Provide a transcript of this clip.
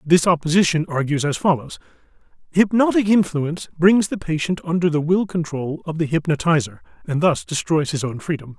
This opposition argues as follows. Hypnotic influence brings the patient under the will control of the hypnotizer, and thus destroys his own freedom.